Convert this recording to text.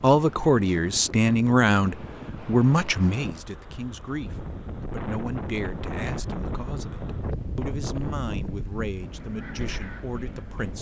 All the courtiers standing round were much amazed at the King's grief, but no one dared to ask him the cause of it. Out of his mind with rage, the Magician ordered the Prince